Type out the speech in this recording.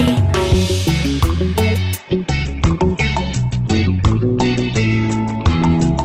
(no speech)